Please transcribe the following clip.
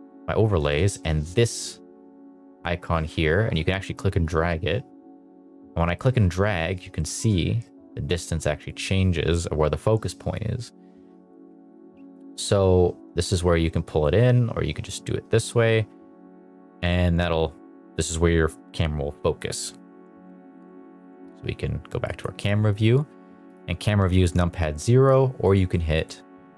my overlays, and this icon here, and you can actually click and drag it. And when I click and drag, you can see the distance actually changes of where the focus point is. So this is where you can pull it in, or you can just do it this way, and this is where your camera will focus. So we can go back to our camera view, and camera view is numpad 0, or you can hit